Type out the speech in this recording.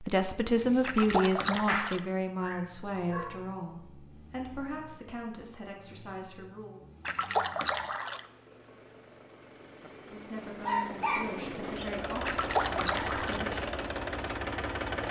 The despotism of beauty is not a very mild sway after all, and perhaps the Countess had exercised her rule. It's never going to wish for the very opposite.